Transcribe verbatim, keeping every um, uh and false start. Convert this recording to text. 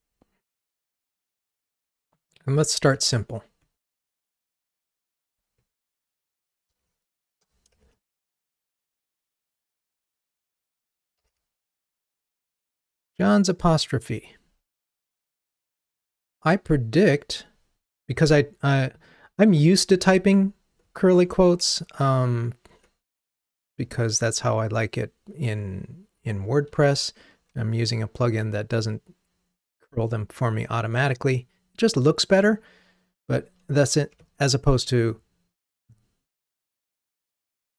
And let's start simple. John's apostrophe. I predict, because I, I I'm used to typing curly quotes, um, because that's how I like it in in WordPress. I'm using a plugin that doesn't curl them for me automatically. It just looks better, but that's it, as opposed to